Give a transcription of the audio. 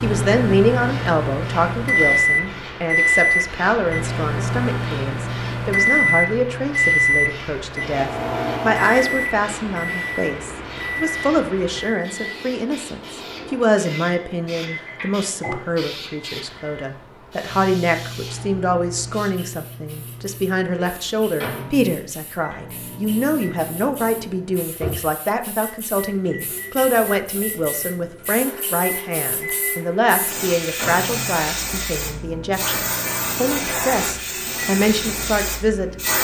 He was then leaning on an elbow, talking to Wilson, and except his pallor and strong stomach pains, there was now hardly a trace of his late approach to death. My eyes were fastened on her face. It was full of reassurance, of free innocence. He was, in my opinion, the most superb of creatures, Clodagh. That haughty neck, which seemed always scorning something, just behind her left shoulder. "Peters," I cried, "you know you have no right to be doing things like that without consulting me." Clodagh went to meet Wilson with frank right hand, in the left being the fragile glass containing the injection. Holy possessed! I mentioned Clark's visit.